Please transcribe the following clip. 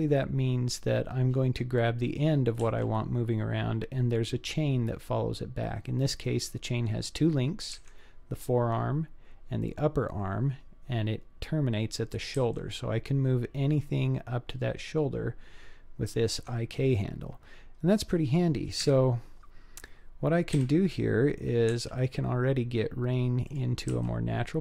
That means that I'm going to grab the end of what I want moving around, and there's a chain that follows it back. In this case, the chain has two links, the forearm and the upper arm, and it terminates at the shoulder. So I can move anything up to that shoulder with this IK handle. And that's pretty handy. So what I can do here is I can already get rain into a more natural